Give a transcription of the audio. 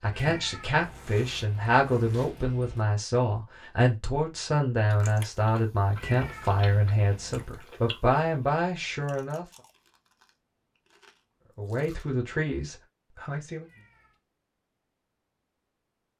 I catch the catfish and haggled him open with my saw, and toward sundown I started my campfire and had supper. But by and by, sure enough, away through the trees. Hi, Steven.